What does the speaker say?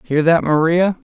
Hear that, Maria?